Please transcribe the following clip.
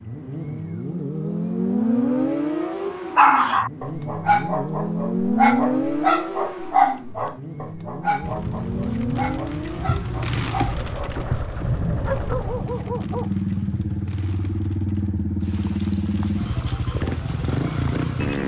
(no speech)